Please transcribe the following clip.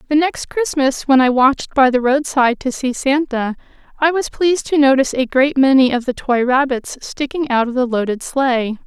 The next Christmas, when I walked by the roadside to see Santa, I was pleased to notice a great many of the toy rabbits sticking out of the loaded sleigh.